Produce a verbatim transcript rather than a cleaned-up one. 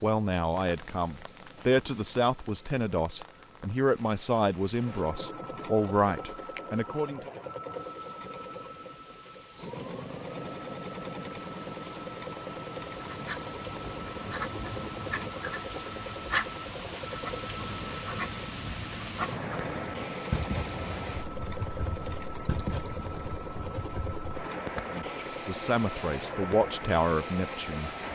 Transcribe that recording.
Well now, I had come. There to the south was Tenedos, and here at my side was Imbros, all right, and according to... was Samothrace, the watchtower of Neptune.